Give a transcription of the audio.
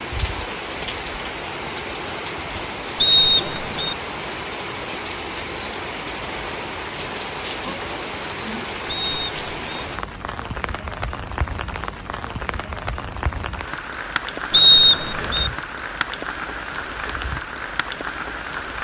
(no speech)